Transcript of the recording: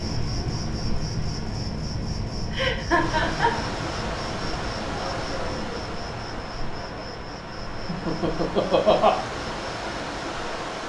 (no speech)